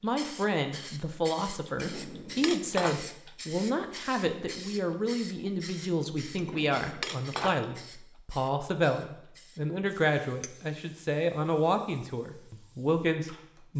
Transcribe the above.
My friend, the philosopher, he had said, "We'll not have it that we are really the individuals we think we are." On the fly leaf, Paul Savelli, an undergraduate, I should say, on a walking tour. Wilkins,